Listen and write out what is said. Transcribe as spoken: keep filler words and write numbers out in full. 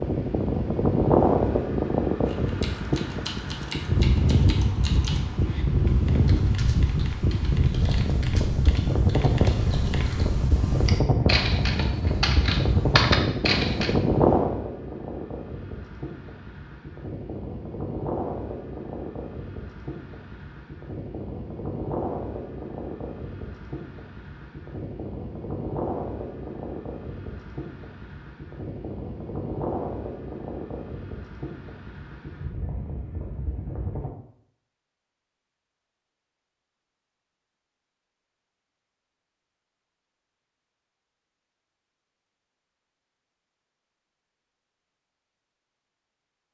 (no speech)